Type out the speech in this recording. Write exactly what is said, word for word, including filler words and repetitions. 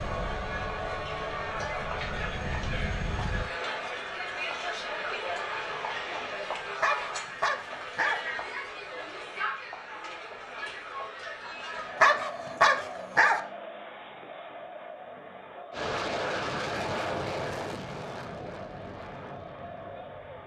(no speech)